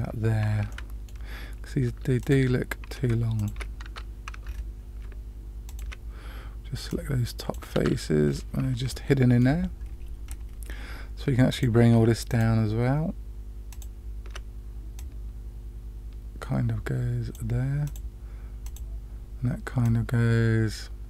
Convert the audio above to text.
Out there, because they do look too long. Just select those top faces, and they're just hidden in there. So you can actually bring all this down as well. Kind of goes there, and that kind of goes